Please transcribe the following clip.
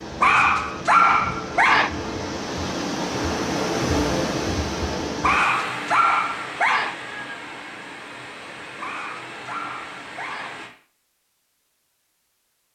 (no speech)